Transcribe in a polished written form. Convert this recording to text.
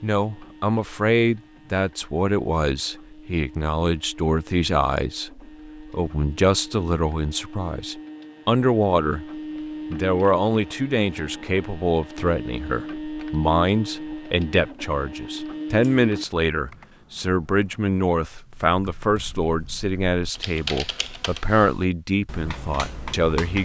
No, I'm afraid that's what it was, he acknowledged. Dorothy's eyes opened just a little in surprise. Underwater, there were only two dangers capable of threatening her: mines and depth charges. 10 minutes later, Sir Bridgman North found the First Lord sitting at his table, apparently deep in thought. He